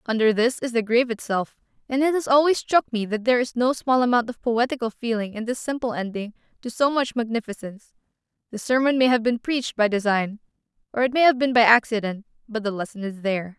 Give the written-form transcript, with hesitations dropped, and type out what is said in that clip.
Under this is the grave itself, and it has always struck me that there is no small amount of poetical feeling in this simple ending to so much magnificence. The sermon may have been preached by design, or it may have been by accident, but the lesson is there.